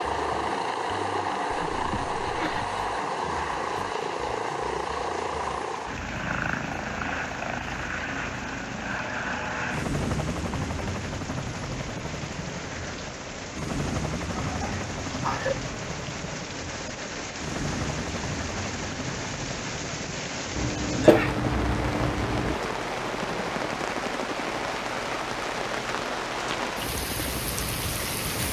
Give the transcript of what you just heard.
(no speech)